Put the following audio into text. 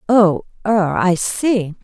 Oh, I see.